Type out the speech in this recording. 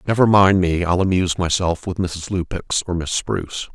Never mind me, I'll amuse myself with Mrs. Lupex or Miss Spruce.